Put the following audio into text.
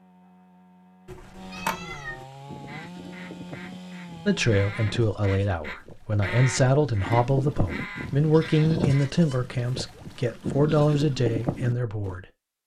The trail until a late hour, when I unsaddled and hobbled the pony. Men working in the timber camps get $4 a day and they're bored.